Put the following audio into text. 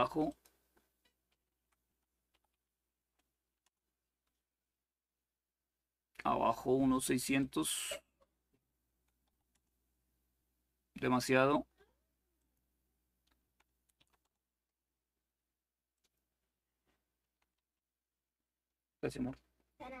abajo. Abajo unos 600. Demasiado. Gracias, amor.